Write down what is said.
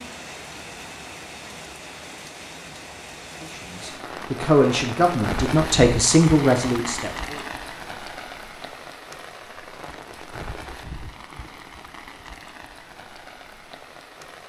The coalition government did not take a single resolute step forward.